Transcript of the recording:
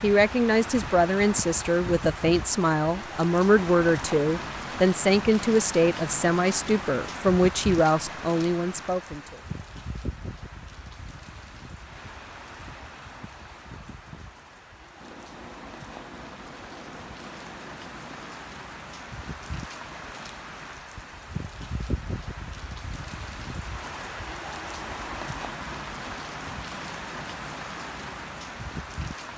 He recognized his brother and sister with a faint smile, a murmured word or two, then sank into a state of semi-stupor, from which he roused only when spoken to.